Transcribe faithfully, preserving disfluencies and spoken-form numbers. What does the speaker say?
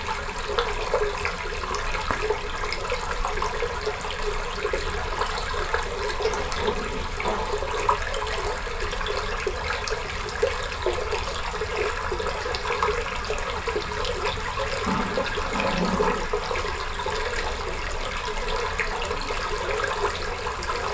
(no speech)